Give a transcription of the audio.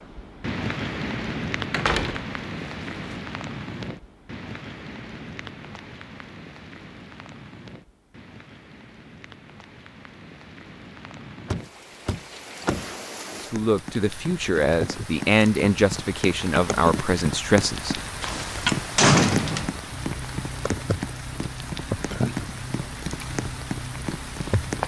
Who look to the future as the end and justification of our present stresses.